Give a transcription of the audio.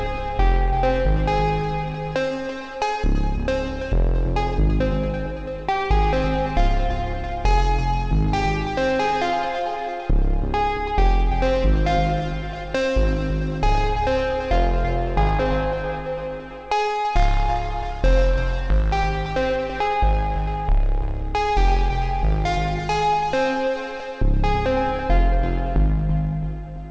(no speech)